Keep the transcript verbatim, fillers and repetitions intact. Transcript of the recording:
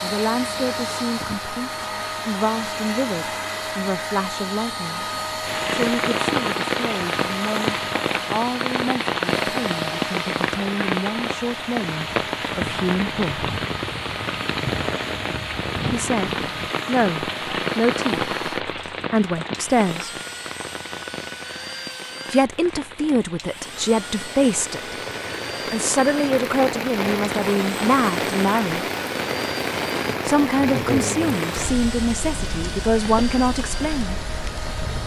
The landscape was seen complete and vast and vivid over a flash of lightning, so you could see displayed for the moment all the immensity of pain that can be contained in one short moment of human thought. He said, "No, no teeth," and went upstairs. She had interfered with it, she had defaced it, and suddenly it occurred to him he must have been mad to marry. Some kind of concealment seemed a necessity because one cannot explain.